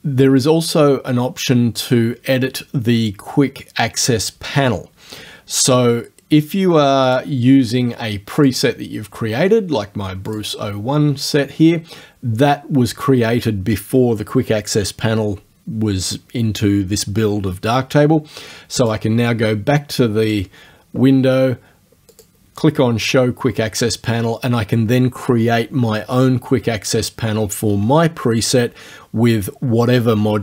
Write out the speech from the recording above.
There is also an option to edit the quick access panel. So if you are using a preset that you've created, like my Bruce 01 set here, that was created before the quick access panel was into this build of Darktable. So I can now go back to the window, click on Show Quick Access Panel, and I can then create my own quick access panel for my preset with whatever module